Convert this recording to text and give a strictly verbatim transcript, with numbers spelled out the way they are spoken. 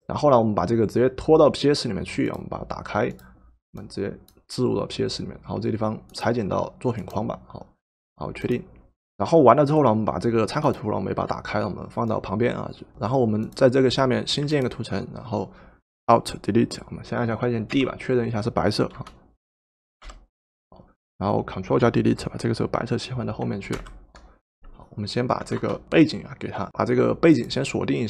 然后呢，我们把这个直接拖到 P S 里面去，我们把它打开，我们直接置入到 P S 里面，然后这个地方裁剪到作品框吧，好，好确定。然后完了之后呢，我们把这个参考图呢，我们也把它打开，我们放到旁边啊。然后我们在这个下面新建一个图层，然后 Alt Delete， 我们先按下快键 D 吧，确认一下是白色啊。然后 Control 加 Delete 把这个时候白色切换到后面去了。好，我们先把这个背景啊给它，把这个背景先锁定一下。